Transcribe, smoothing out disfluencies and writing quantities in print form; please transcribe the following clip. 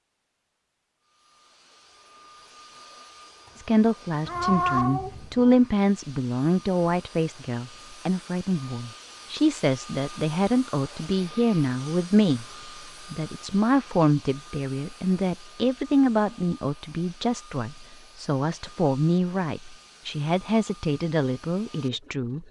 Scandal flashed in turn 2 limp hands belonging to a white-faced girl and a frightened boy. She says that they hadn't ought to be here now with me, that it's malformed period, and that everything about me ought to be just right, so as to form me right. She had hesitated a little, it is true,